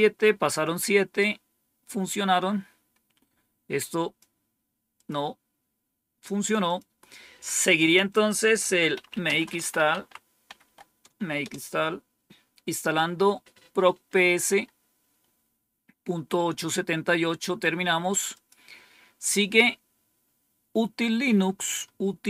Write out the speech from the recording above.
7, pasaron 7, funcionaron. Esto no funcionó. Seguiría entonces el make install, instalando procps.878, terminamos. Sigue util Linux,